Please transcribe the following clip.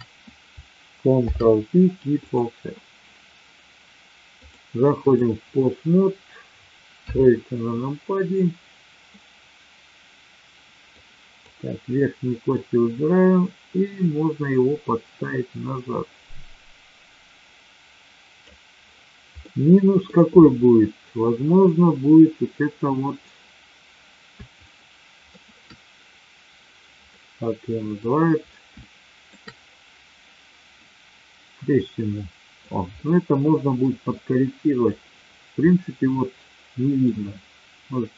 Ctrl-P, Ctrl-C. Заходим в постмод, тройка на нампаде. Так, верхние кости убираем, и можно его подставить назад. Минус какой будет? Возможно, будет вот это вот, как ее называют, трещина. Но это можно будет подкорректировать. В принципе, вот не видно. Можете